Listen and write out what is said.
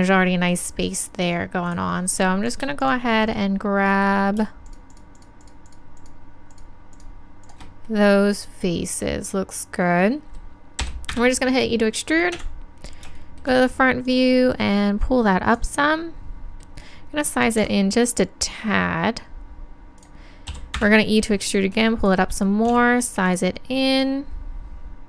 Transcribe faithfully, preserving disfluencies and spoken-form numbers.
There's already a nice space there going on. So I'm just gonna go ahead and grab those faces. Looks good. We're just gonna hit E to extrude. Go to the front view and pull that up some. I'm gonna size it in just a tad. We're gonna E to extrude again, pull it up some more, size it in.